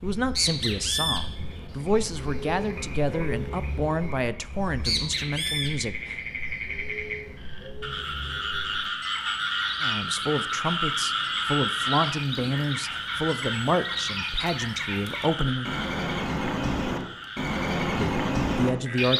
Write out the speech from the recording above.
It was not simply a song. The voices were gathered together and upborne by a torrent of instrumental music. It was full of trumpets, full of flaunting banners, full of the march and pageantry of opening. The edge of the arc